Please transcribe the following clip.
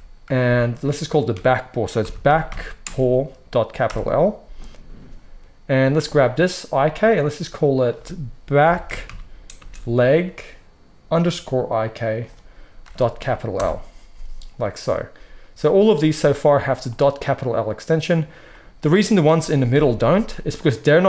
And let's just call it the back paw. So it's back paw.L. And let's grab this IK and let's just call it back leg underscore IK.L, like so. So all of these so far have the .L extension. The reason the ones in the middle don't is because they're